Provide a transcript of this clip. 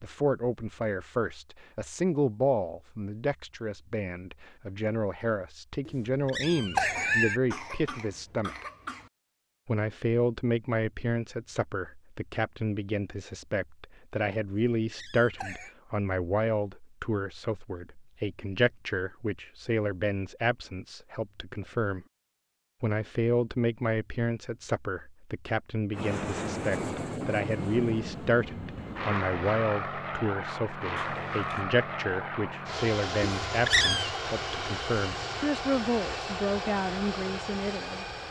The fort opened fire first, a single ball from the dexterous band of General Harris, taking General Ames in the very pit of his stomach. When I failed to make my appearance at supper, the captain began to suspect that I had really started on my wild tour southward, a conjecture which Sailor Ben's absence helped to confirm. When I failed to make my appearance at supper, the captain began to suspect that I had really started on my wild tour southward, a conjecture which Sailor Ben's absence helped to confirm. First revolts broke out in Greece and Italy.